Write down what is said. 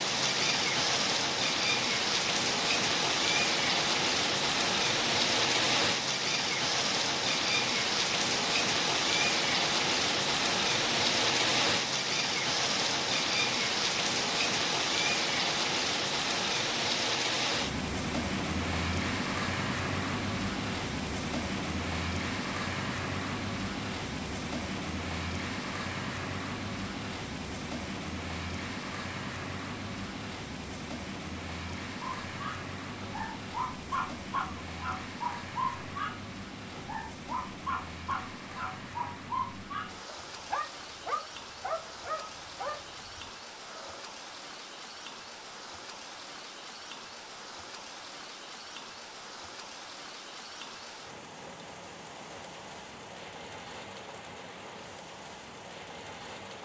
(no speech)